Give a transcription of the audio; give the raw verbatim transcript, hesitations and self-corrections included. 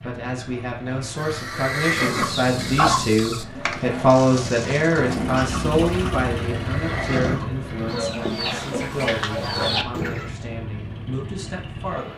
But as we have no source of cognition besides these two, it follows that error is caused solely by the unobserved influence on the sensibility and on understanding. Move a step farther.